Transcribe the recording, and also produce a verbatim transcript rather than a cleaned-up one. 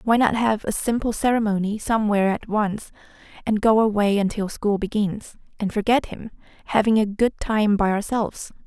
Why not have a simple ceremony somewhere at once and go away until school begins and forget him, having a good time by ourselves?